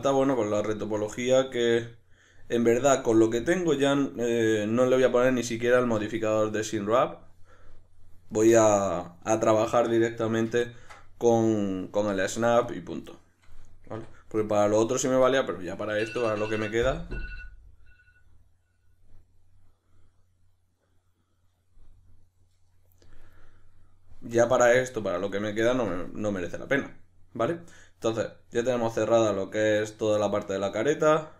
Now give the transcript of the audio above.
Está bueno con la retopología, que en verdad con lo que tengo ya no le voy a poner ni siquiera el modificador de SynthWrap. Voy a trabajar directamente con el snap y punto, ¿vale? Porque para lo otro sí me valía, pero ya para esto, para lo que me queda... Ya para esto, para lo que me queda, no merece la pena, ¿vale? Entonces, ya tenemos cerrada lo que es toda la parte de la careta.